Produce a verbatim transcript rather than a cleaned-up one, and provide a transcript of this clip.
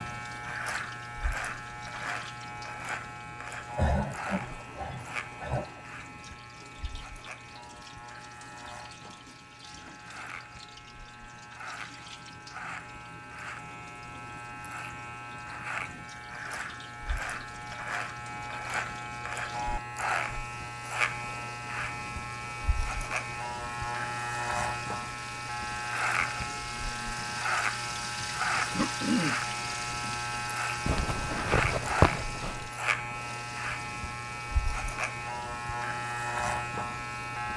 (no speech)